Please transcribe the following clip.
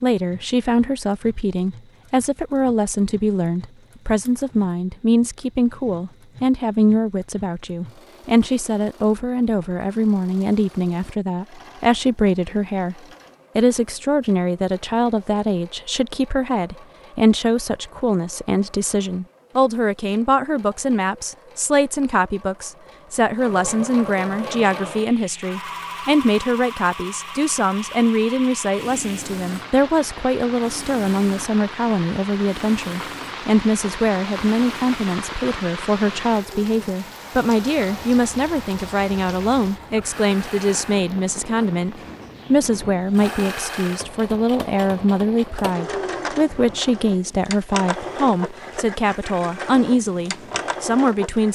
Later, she found herself repeating, as if it were a lesson to be learned, presence of mind means keeping cool and having your wits about you, and she said it over and over every morning and evening after that, as she braided her hair. It is extraordinary that a child of that age should keep her head and show such coolness and decision. Old Hurricane bought her books and maps, slates and copybooks, set her lessons in grammar, geography, and history, and made her write copies, do sums, and read and recite lessons to him. There was quite a little stir among the summer colony over the adventure, and Mrs. Ware had many compliments paid her for her child's behavior. "But, my dear, you must never think of riding out alone," exclaimed the dismayed Mrs. Condiment. Mrs. Ware might be excused for the little air of motherly pride with which she gazed at her 5. "Home," said Capitola, uneasily, "somewhere between